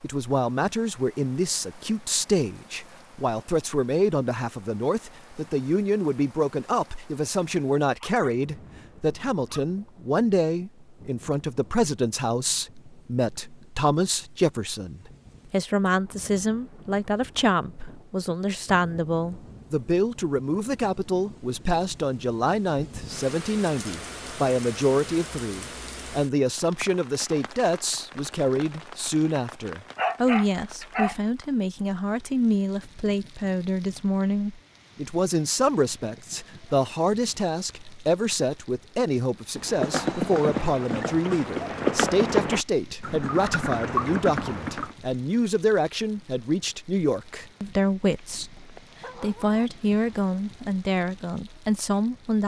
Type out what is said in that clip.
It was while matters were in this acute stage, while threats were made on behalf of the North that the Union would be broken up if Assumption were not carried, that Hamilton, one day, in front of the President's house, met Thomas Jefferson. His romanticism, like that of Champ, was understandable. The bill to remove the capital was passed on July 9th, 1790, by a majority of 3, and the assumption of the state debts was carried soon after. Oh yes, we found him making a hearty meal of plate powder this morning. It was in some respects the hardest task ever set with any hope of success before a parliamentary leader. State after state had ratified the new document, and news of their action had reached New York. Their wits. They fired here a gun and there a gun, and some on that